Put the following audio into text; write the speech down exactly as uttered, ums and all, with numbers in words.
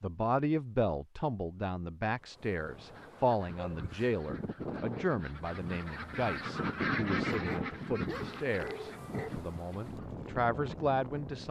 The body of Bell tumbled down the back stairs, falling on the jailer, a German by the name of Geis, who was sitting at the foot of the stairs. For the moment, Travers Gladwin decided